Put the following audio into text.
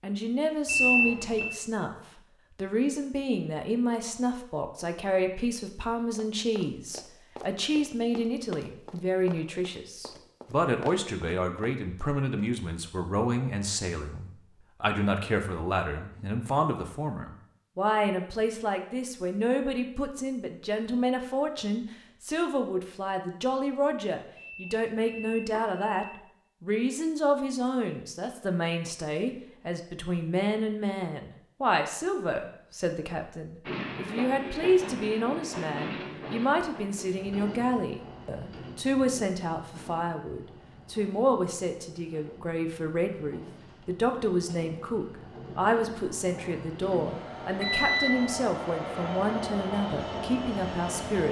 And you never saw me take snuff. The reason being that in my snuff box I carry a piece of Parmesan cheese. A cheese made in Italy, very nutritious. But at Oyster Bay our great and permanent amusements were rowing and sailing. I do not care for the latter, and am fond of the former. Why, in a place like this where nobody puts in but gentlemen of fortune, Silver would fly the Jolly Roger. You don't make no doubt of that. Reasons of his own, that's the mainstay, as between man and man. Why, Silver, said the captain, if you had pleased to be an honest man, you might have been sitting in your galley. 2 were sent out for firewood. 2 more were set to dig a grave for Redruth. The doctor was named Cook. I was put sentry at the door, and the captain himself went from one to another, keeping up our spirits.